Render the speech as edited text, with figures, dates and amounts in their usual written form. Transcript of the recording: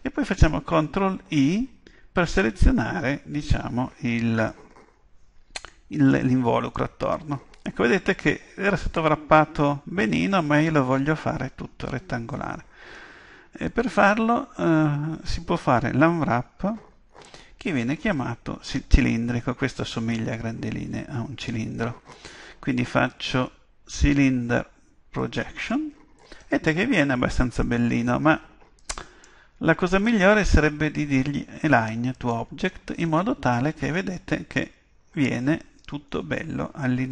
e poi facciamo CTRL I per selezionare, diciamo, l'involucro attorno. Ecco, vedete che era stato wrappato benino, ma io lo voglio fare tutto rettangolare. E per farlo si può fare l'unwrap, che viene chiamato cilindrico. Questo assomiglia a grandi linee a un cilindro. Quindi faccio cylinder projection, vedete che viene abbastanza bellino, ma la cosa migliore sarebbe di dirgli align to object, in modo tale che vedete che viene tutto bello allineato.